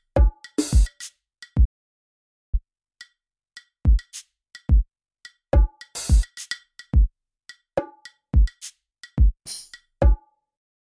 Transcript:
(no speech)